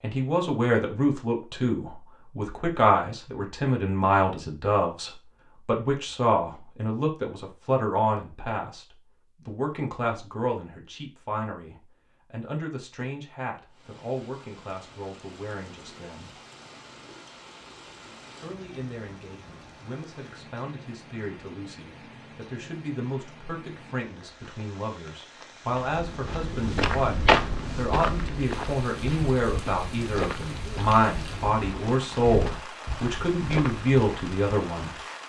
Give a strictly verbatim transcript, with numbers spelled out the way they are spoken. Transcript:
And he was aware that Ruth looked too, with quick eyes that were timid and mild as a dove's, but which saw, in a look that was a flutter on and past, the working-class girl in her cheap finery, and under the strange hat that all working-class girls were wearing just then. Early in their engagement, Wemyss had expounded his theory to Lucy, that there should be the most perfect frankness between lovers, while as for husband and wife, there oughtn't to be a corner anywhere about either of them, mind, body, or soul, which couldn't be revealed to the other one.